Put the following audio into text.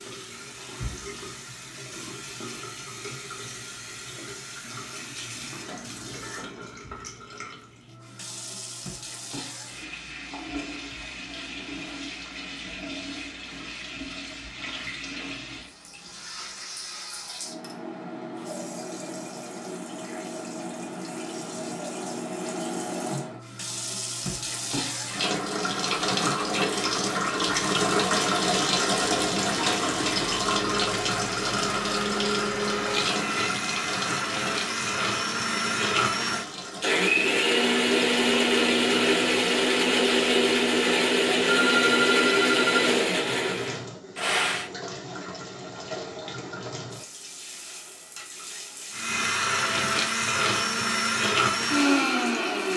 (no speech)